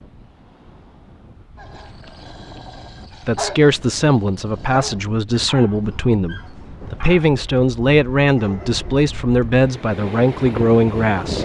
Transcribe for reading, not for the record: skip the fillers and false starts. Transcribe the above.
that scarce the semblance of a passage was discernible between them. The paving stones lay at random, displaced from their beds by the rankly growing grass.